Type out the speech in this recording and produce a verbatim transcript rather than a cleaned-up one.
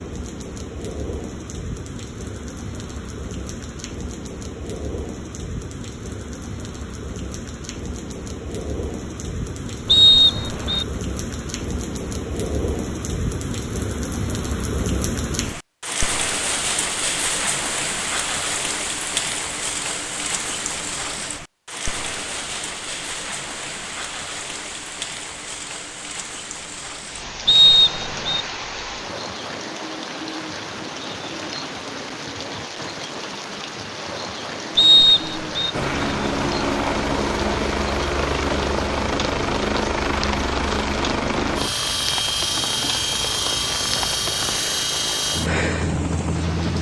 (no speech)